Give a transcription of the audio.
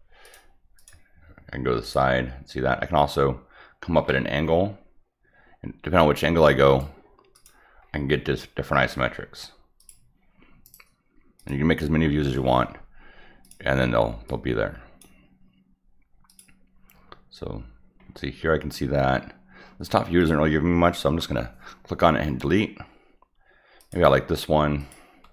I can go to the side and see that. I can also come up at an angle, and depending on which angle I go, I can get different isometrics. And you can make as many views as you want, and then they'll be there. So let's see here, I can see that. This top view isn't really giving me much, so I'm just gonna click on it and delete. Maybe I like this one.